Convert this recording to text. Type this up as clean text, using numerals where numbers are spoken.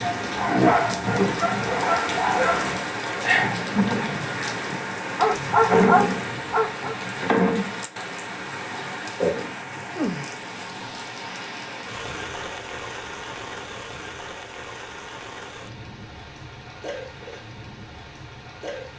(no speech)